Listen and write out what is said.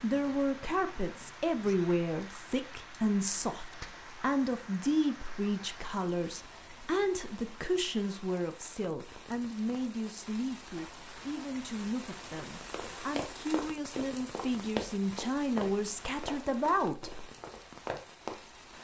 There were carpets everywhere, thick and soft, and of deep rich colors, and the cushions were of silk, and made you sleepy even to look at them, and curious little figures in china were scattered about.